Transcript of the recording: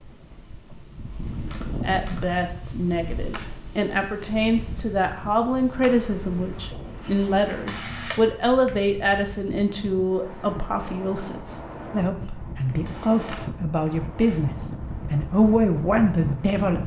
at best negative, and appertains to that hobbling criticism which, in letters, would elevate Addison into apotheosis. Up and be off about your business, and away went the devil